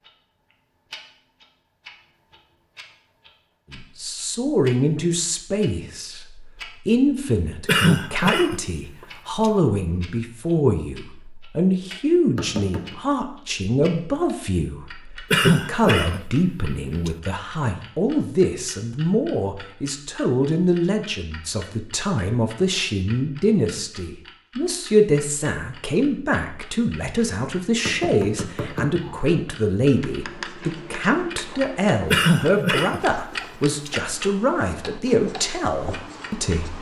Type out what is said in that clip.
Soaring into space, infinite concavity hollowing before you and hugely arching above you, the colour deepening with the height. All this and more is told in the legends of the time of the Qin dynasty. Monsieur Dessein came back to let us out of the chaise and acquaint the lady. The Count de L, her brother, was just arrived at the hotel.